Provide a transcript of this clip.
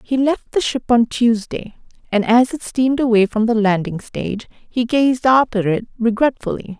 He left the ship on Tuesday, and as it steamed away from the landing stage, he gazed after it regretfully.